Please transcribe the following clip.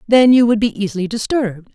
then you would be easily disturbed.